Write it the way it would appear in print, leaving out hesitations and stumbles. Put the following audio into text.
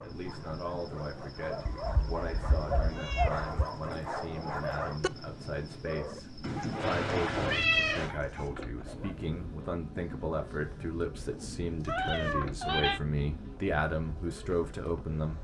At least not all, though I forget what I saw during that time when I seemed an atom outside space. I told you, I think I told you, speaking with unthinkable effort through lips that seemed eternities away from me, the atom who strove to open them.